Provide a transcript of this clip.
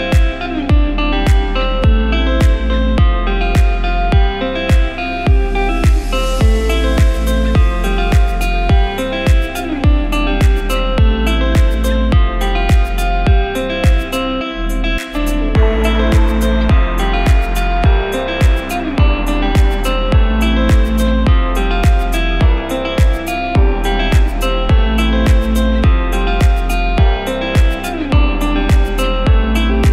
(no speech)